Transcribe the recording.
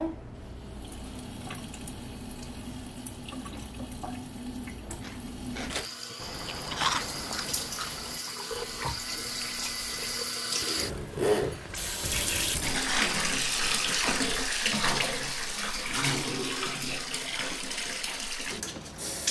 (no speech)